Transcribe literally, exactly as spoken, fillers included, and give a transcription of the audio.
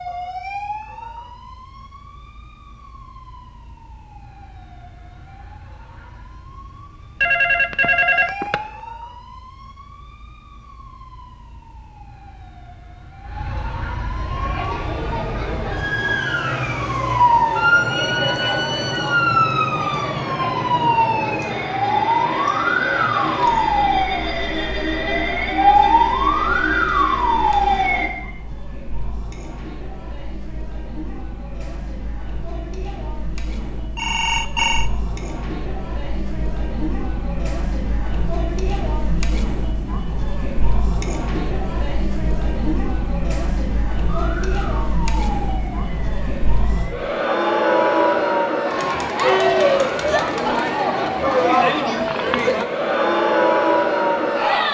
(no speech)